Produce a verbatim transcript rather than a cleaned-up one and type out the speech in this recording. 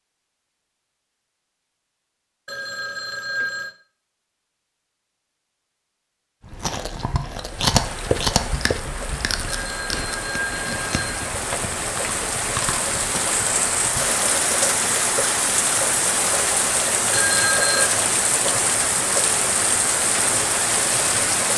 (no speech)